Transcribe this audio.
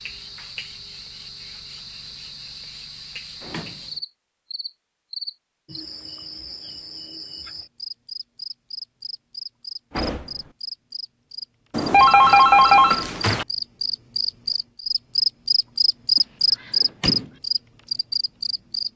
(no speech)